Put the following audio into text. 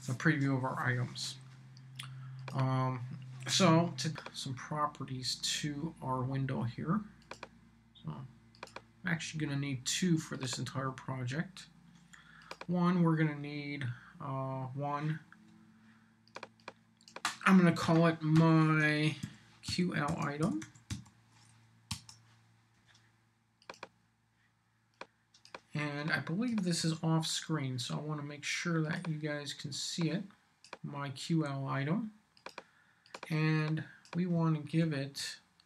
a preview of our items. So to some properties to our window here. So I'm actually going to need 2 for this entire project. One, we're going to need one. I'm going to call it my QL item. And I believe this is off screen, so I want to make sure that you guys can see it. My QL item. And we want to give it